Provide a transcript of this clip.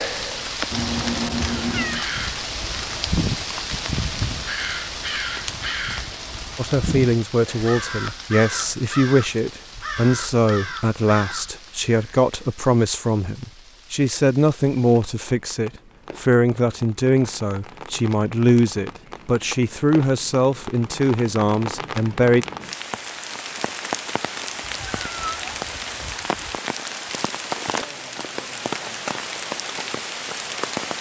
what her feelings were towards him. Yes, if you wish it. And so, at last, she had got a promise from him. She said nothing more to fix it, fearing that in doing so she might lose it, but she threw herself into his arms and buried